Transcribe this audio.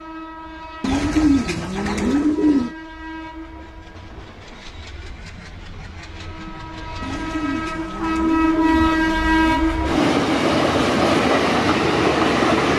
(no speech)